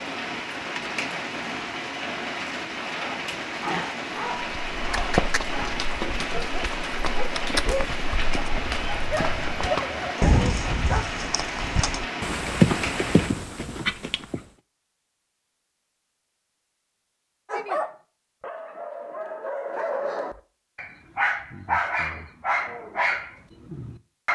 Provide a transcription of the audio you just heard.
(no speech)